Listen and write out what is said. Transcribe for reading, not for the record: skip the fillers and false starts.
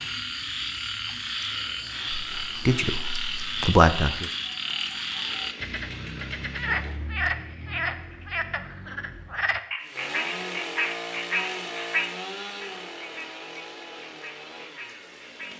Did you? The Black Doctor.